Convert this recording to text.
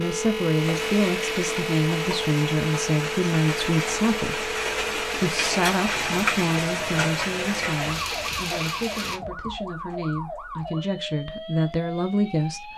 They separated. Felix kissed the hand of the stranger and said, "Good night, sweet Sophy." He sat up much longer, conversing with his father, and by the frequent repetition of her name, I conjectured that their lovely guest